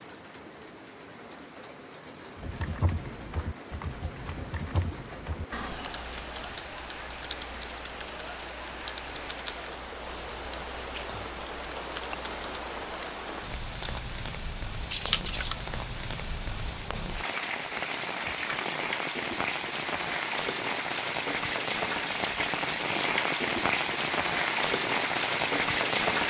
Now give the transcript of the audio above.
(no speech)